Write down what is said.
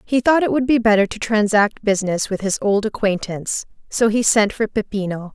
He thought it would be better to transact business with his old acquaintance, so he sent for Peppino.